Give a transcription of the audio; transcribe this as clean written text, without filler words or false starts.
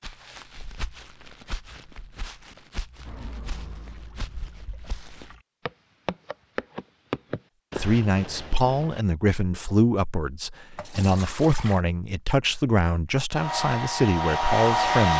3 nights Paul and the griffin flew upwards, and on the 4th morning it touched the ground just outside the city where Paul's friends